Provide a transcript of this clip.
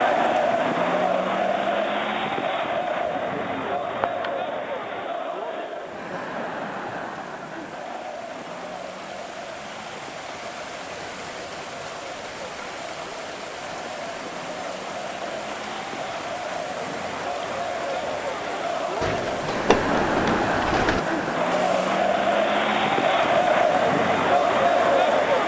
(no speech)